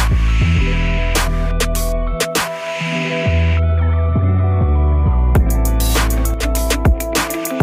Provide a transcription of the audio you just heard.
(no speech)